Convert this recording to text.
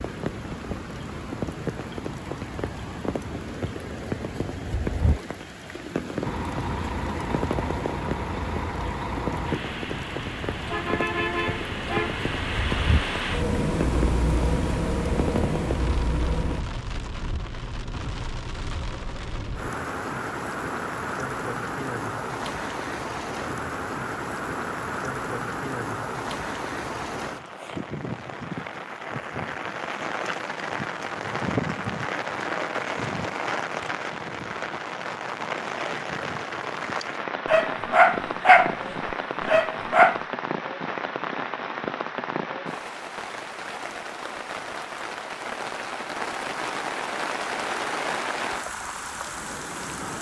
(no speech)